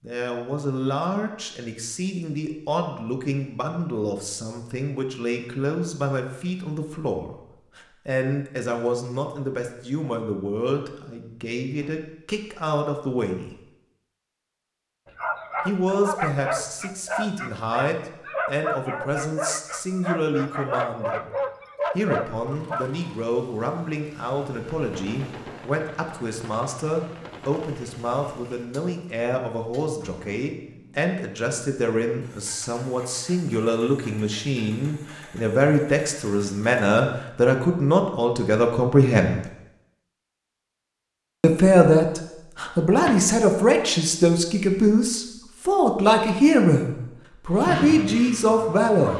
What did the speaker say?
There was a large and exceedingly odd-looking bundle of something which lay close by my feet on the floor, and as I was not in the best humor in the world, I gave it a kick out of the way. He was perhaps 6 feet in height, and of a presence singularly commanding. Hereupon, the negro, grumbling out an apology, went up to his master, opened his mouth with the knowing air of a horse jockey, and adjusted therein a somewhat singular-looking machine in a very dexterous manner that I could not altogether comprehend. The affair that the bloody set of wretches, those Kickapoos, fought like a hero, prodigies of valor.